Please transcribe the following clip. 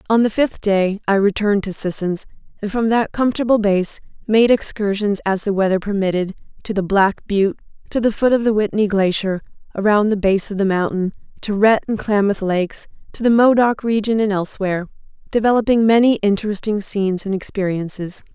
On the 5th day, I returned to Sissons, and from that comfortable base made excursions as the weather permitted to the Black Butte, to the foot of the Whitney Glacier, around the base of the mountain, to Rhett and Klamath Lakes, to the Modoc region and elsewhere, developing many interesting scenes and experiences.